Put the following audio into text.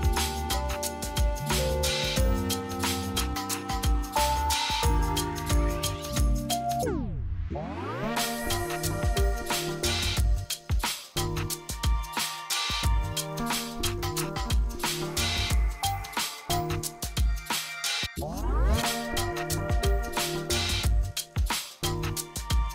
(no speech)